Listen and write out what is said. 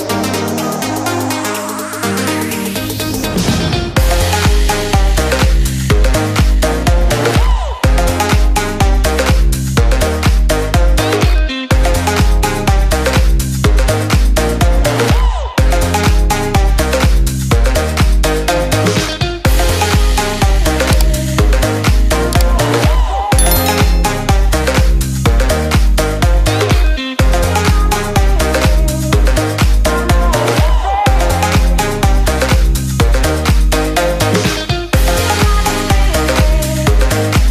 (no speech)